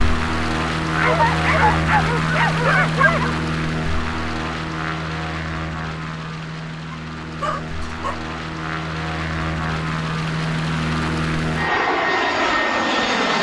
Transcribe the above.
(no speech)